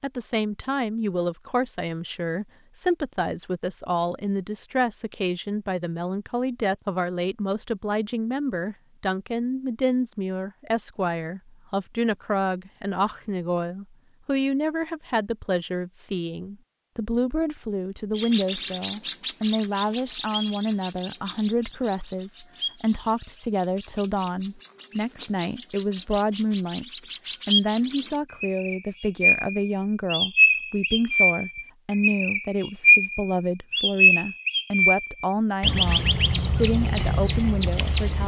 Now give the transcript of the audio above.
At the same time you will of course, I am sure, sympathize with us all in the distress occasioned by the melancholy death of our late most obliging member, Duncan Dinsmuir, Esq., of Drumnachroag and Auchnagoil, who you never have had the pleasure of seeing." The bluebird flew to the window sill, and they lavished on one another 100 caresses, and talked together till dawn. Next night it was broad moonlight, and then he saw clearly the figure of a young girl, weeping sore, and knew that it was his beloved Florina, and wept all night long, sitting at the open window of her tower.